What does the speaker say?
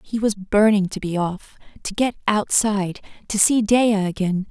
He was burning to be off, to get outside, to see Dea again,